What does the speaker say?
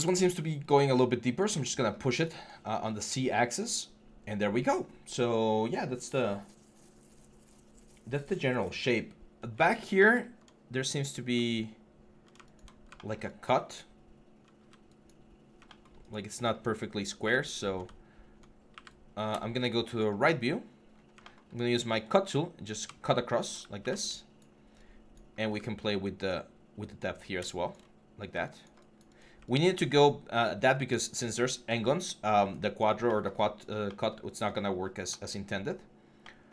This one seems to be going a little bit deeper, so I'm just gonna push it on the C axis, and there we go. So yeah, that's the general shape. Back here, there seems to be like a cut, like it's not perfectly square. So I'm gonna go to the right view. I'm gonna use my cut tool and just cut across like this, and we can play with the depth here as well, like that. We need to go that because since there's n-gons, the quadro or the quad cut, it's not gonna work as intended.